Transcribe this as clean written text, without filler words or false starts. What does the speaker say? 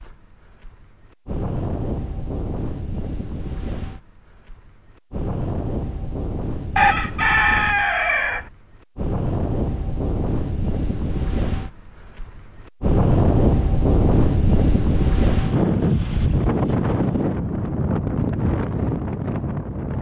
(no speech)